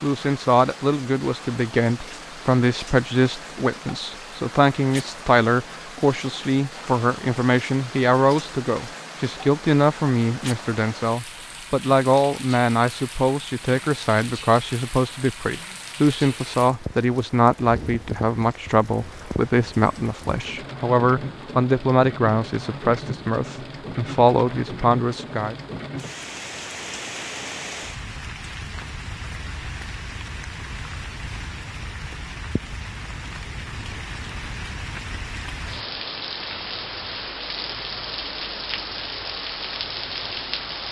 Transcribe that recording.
Those inside, little good was to be gained from these prejudiced witness. So thanking Miss Tyler cautiously for her information, he arose to go. She's guilty enough for me, Mr. Denzel. But like all men, I suppose you take her side because she's supposed to be pretty. Lucien foresaw that he was not likely to have much trouble with this mountain of flesh. However, on diplomatic grounds he suppressed his mirth and followed his ponderous guide.